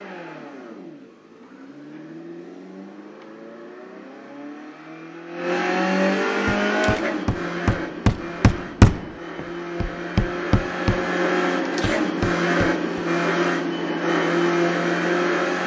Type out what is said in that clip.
(no speech)